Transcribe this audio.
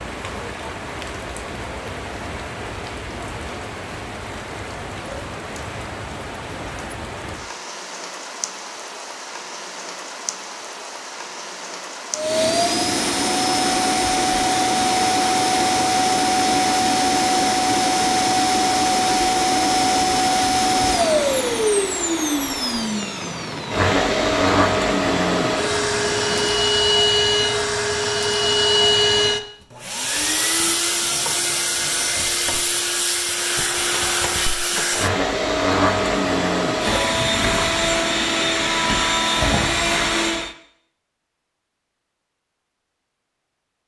(no speech)